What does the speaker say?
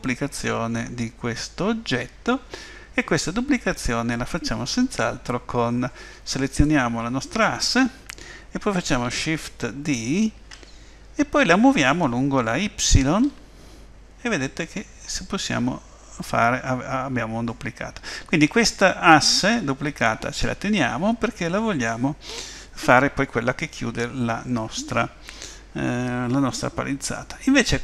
duplicazione di questo oggetto, e questa duplicazione la facciamo senz'altro con selezioniamo la nostra asse e poi facciamo Shift D e poi la muoviamo lungo la Y e vedete che se possiamo fare abbiamo un duplicato. Quindi questa asse duplicata ce la teniamo perché la vogliamo fare poi quella che chiude la nostra palizzata. Invece